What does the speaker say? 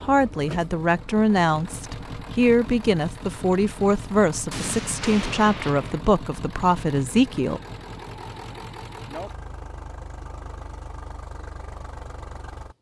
Hardly had the rector announced, "Here beginneth the 44th verse of the 16th chapter of the book of the prophet Ezekiel,"